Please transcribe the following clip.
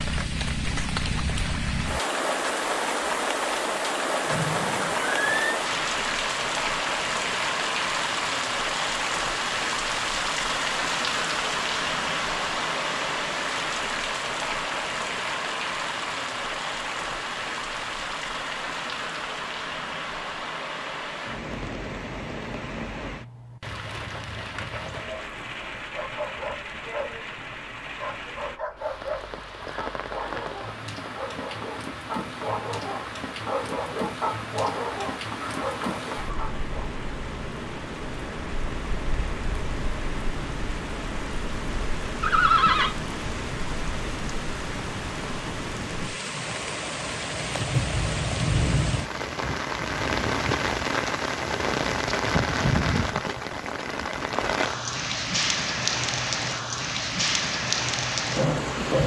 (no speech)